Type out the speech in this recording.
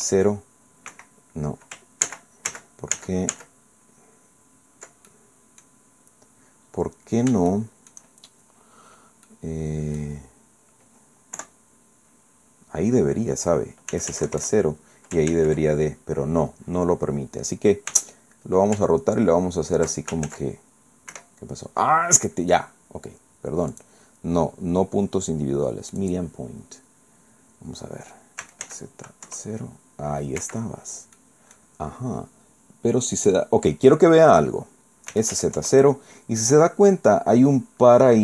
0, no, ¿por qué no? Ahí debería, ¿sabe? SZ0 y ahí debería de, pero no lo permite. Así que lo vamos a rotar y lo vamos a hacer así como que, ¿qué pasó? Ah, es que ya, ok, perdón. No puntos individuales, median point. Vamos a ver, Z0, ahí estabas. Ajá, pero si se da, ok, quiero que vea algo. SZ0, y si se da cuenta, hay un par ahí.